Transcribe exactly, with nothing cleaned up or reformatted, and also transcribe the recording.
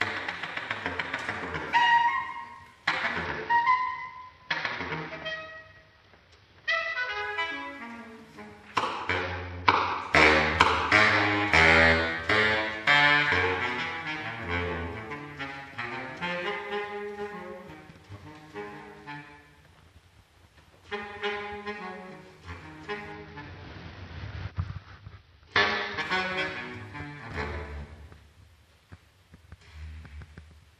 (no speech)